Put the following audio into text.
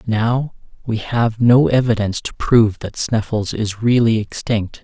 Now, we have no evidence to prove that Sneffels is really extinct.